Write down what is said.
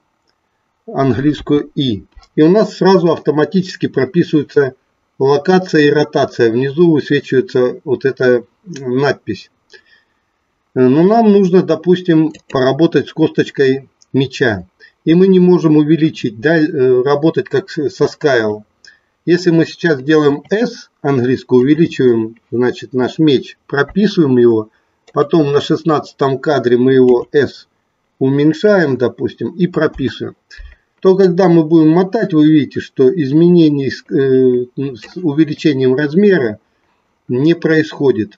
английскую «и». И у нас сразу автоматически прописывается локация и ротация. Внизу высвечивается вот эта надпись. Но нам нужно, допустим, поработать с косточкой мяча. И мы не можем увеличить, да, работать как со Scale. Если мы сейчас делаем S английскую, увеличиваем, значит, наш меч, прописываем его, потом на 16-м кадре мы его S уменьшаем, допустим, и прописываем, то когда мы будем мотать, вы видите, что изменений с увеличением размера не происходит.